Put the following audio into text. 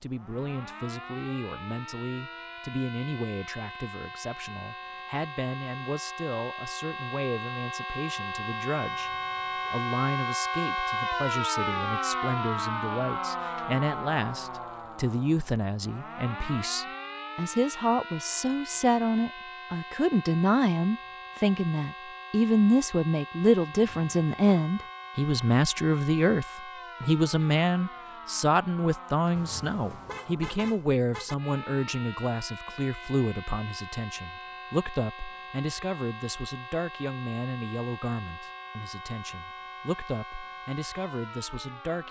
To be brilliant physically or mentally, to be in any way attractive or exceptional, had been and was still a certain way of emancipation to the drudge, a line of escape to the pleasure city and its splendors and delights, and at last to the euthanasie and peace. As his heart was so set on it, I couldn't deny him, thinking that even this would make little difference in the end. He was master of the earth. He was a man sodden with thawing snow. He became aware of someone urging a glass of clear fluid upon his attention, looked up, and discovered this was a dark young man in a yellow garment.